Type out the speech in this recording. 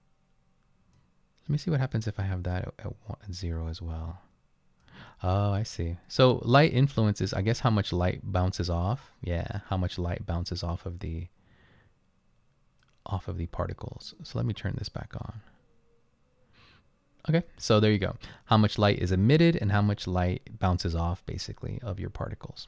Let me see what happens if I have that at 0 as well. Oh, I see. So light influences, I guess, how much light bounces off. Yeah, how much light bounces off of the particles. So let me turn this back on. Okay, so there you go. How much light is emitted and how much light bounces off, basically, of your particles.